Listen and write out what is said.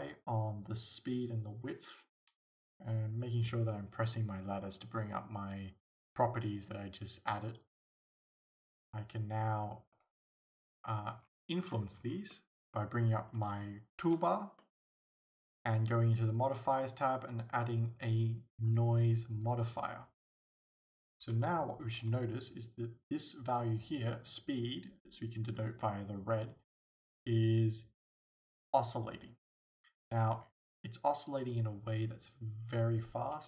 on the speed and the width, and making sure that I'm pressing my ladders to bring up my properties that I just added. I can now influence these by bringing up my toolbar and going into the modifiers tab and adding a noise modifier. So now what we should notice is that this value here, speed, as we can denote via the red, is oscillating. Now, it's oscillating in a way that's very fast,